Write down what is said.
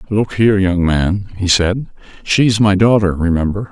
"Look here, young man," he said. "She's my daughter, remember?